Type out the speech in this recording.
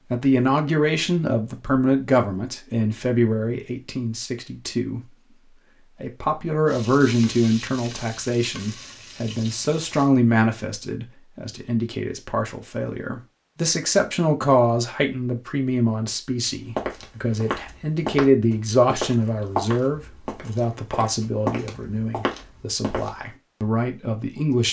At the inauguration of the permanent government in February 1862, a popular aversion to internal taxation had been so strongly manifested as to indicate its partial failure. This exceptional cause heightened the premium on specie because it indicated the exhaustion of our reserve without the possibility of renewing the supply. The right of the English